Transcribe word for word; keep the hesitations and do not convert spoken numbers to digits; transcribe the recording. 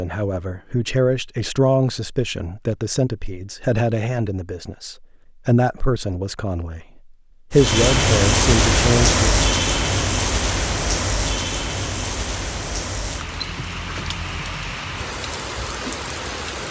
however, who cherished a strong suspicion that the Centipedes had had a hand in the business, and that person was Conway. His red hair seemed to change.